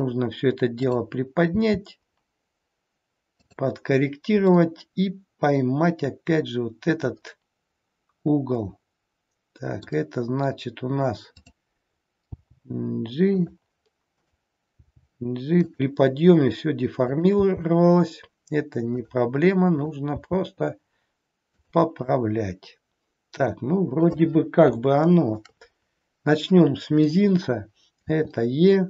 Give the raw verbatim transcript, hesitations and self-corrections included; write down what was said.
Нужно все это дело приподнять, подкорректировать и поймать опять же вот этот угол. Так, это значит у нас G. G. При подъеме все деформировалось. Это не проблема, нужно просто поправлять. Так, ну вроде бы как бы оно. Начнем с мизинца. Это Е.